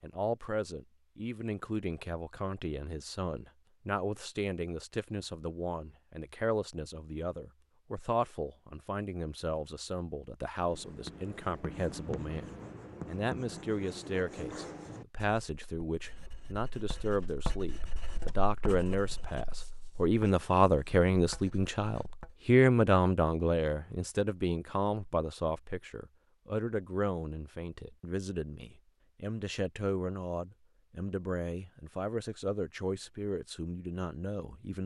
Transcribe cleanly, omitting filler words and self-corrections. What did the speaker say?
and all present, even including Cavalcanti and his son, notwithstanding the stiffness of the one and the carelessness of the other, were thoughtful on finding themselves assembled at the house of this incomprehensible man. And that mysterious staircase, the passage through which, not to disturb their sleep, the doctor and nurse pass, or even the father carrying the sleeping child. Here Madame Danglars, instead of being calmed by the soft picture, uttered a groan and fainted, and visited me. M. de Chateau Renaud, M. Debray, and 5 or 6 other choice spirits whom you do not know, even